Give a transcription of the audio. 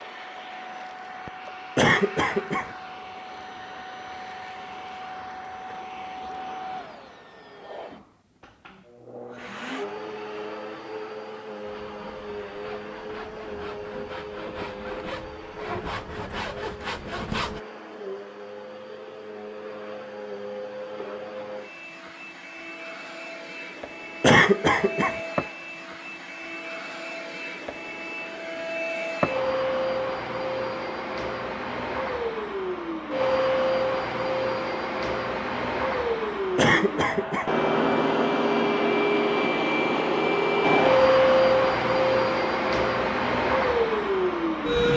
(no speech)